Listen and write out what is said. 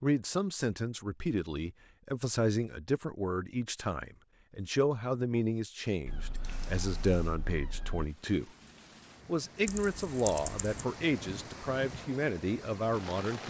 Read some sentence repeatedly, emphasizing a different word each time, and show how the meaning is changed, as is done on page 22. Was ignorance of law that for ages deprived humanity of our modern